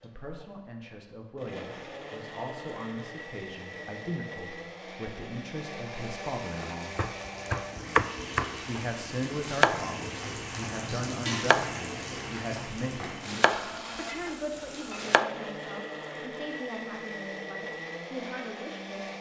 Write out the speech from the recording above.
The personal interest of William was also on this occasion identical with the interest of his father-in-law. "We have sinned with our fathers, we have done unjustly, we have committed iniquity." "To turn good for evil," he said to himself, "and save the unhappy man in life. He had hardly wished this,